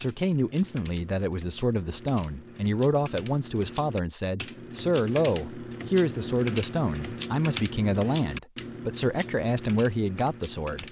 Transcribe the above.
Sir Kay knew instantly that it was the Sword of the Stone, and he rode off at once to his father and said, "Sir, lo, here is the Sword of the Stone. I must be king of the land." But Sir Ector asked him where he had got the sword.